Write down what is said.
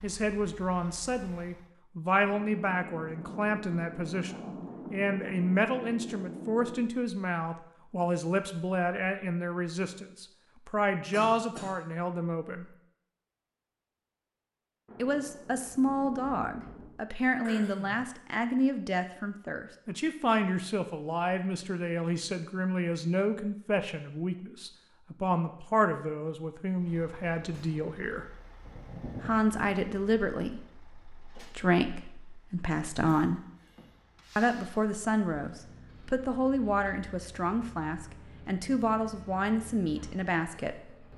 His head was drawn suddenly, violently backward, and clamped in that position, and a metal instrument forced into his mouth while his lips bled in their resistance, pried jaws apart and held them open. It was a small dog, apparently in the last agony of death from thirst. "That you find yourself alive, Mr. Dale," he said grimly, "is no confession of weakness upon the part of those with whom you have had to deal here." Hans eyed it deliberately, drank, and passed on. Got up before the sun rose, put the holy water into a strong flask, and 2 bottles of wine and some meat in a basket,